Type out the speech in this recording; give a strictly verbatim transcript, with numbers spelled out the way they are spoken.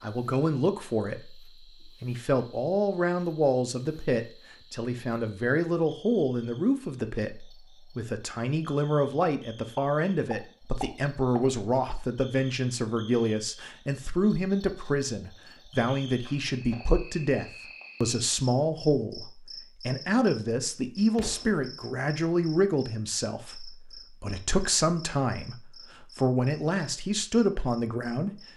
I will go and look for it. And he felt all round the walls of the pit till he found a very little hole in the roof of the pit, with a tiny glimmer of light at the far end of it. But the emperor was wroth at the vengeance of Virgilius, and threw him into prison, vowing that he should be put to death. It was a small hole, and out of this the evil spirit gradually wriggled himself. But it took some time, for when at last he stood upon the ground,